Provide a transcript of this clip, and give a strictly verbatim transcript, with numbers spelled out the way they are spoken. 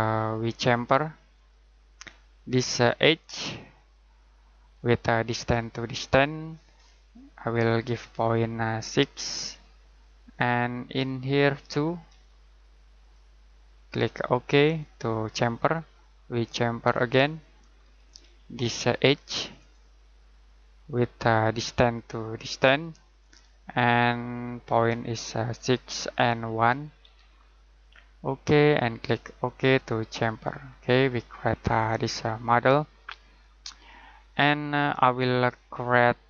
uh, we chamfer this uh, edge with uh, distance to distance. I will give point uh, six, and in here too click OK to chamfer. We chamfer again this uh, edge with uh, distance to distance, and point is uh, six and one. OK, and click OK to chamfer. Okay, we create uh, this uh, model, and uh, I will uh, create